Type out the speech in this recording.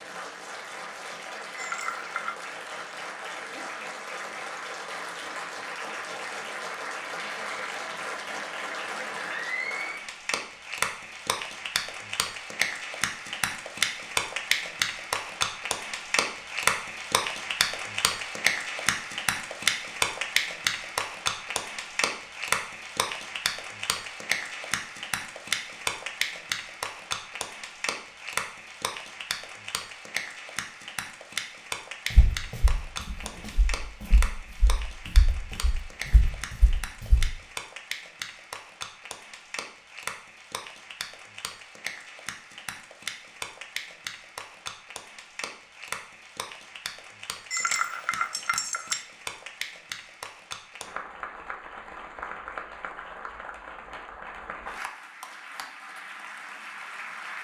(no speech)